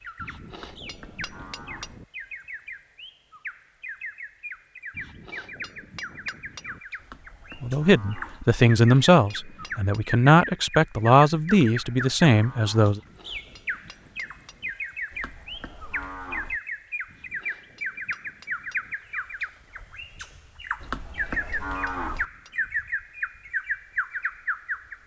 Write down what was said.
Although hidden, the things in themselves, and that we cannot expect the laws of these to be the same as those.